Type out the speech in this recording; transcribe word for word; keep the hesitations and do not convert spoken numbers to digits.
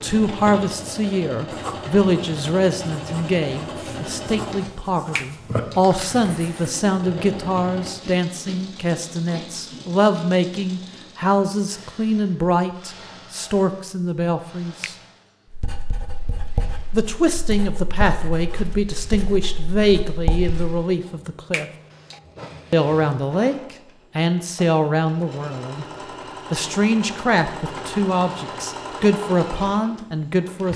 Two harvests a year, villages resonant and gay, a stately poverty. All Sunday the sound of guitars, dancing, castanets, love-making, houses clean and bright, storks in the belfries. The twisting of the pathway could be distinguished vaguely in the relief of the cliff. Sail around the lake and sail round the world. A strange craft with two objects, good for a pond and good for a